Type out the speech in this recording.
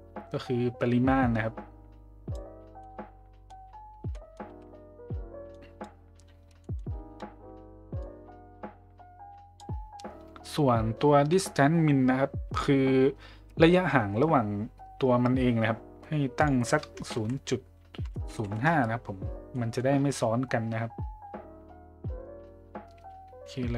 ก็คือปริมาณนะครับส่วนตัว distance min นะครับคือระยะห่างระหว่างตัวมันเองนะครับให้ตั้งสัก 0.05 นะครับผมมันจะได้ไม่ซ้อนกันนะครับโอเค